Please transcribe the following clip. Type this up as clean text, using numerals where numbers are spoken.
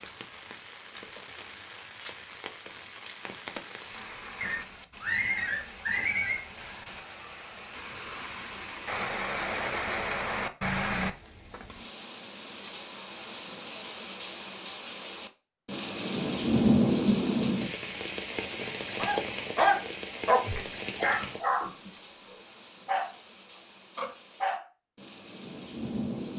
(no speech)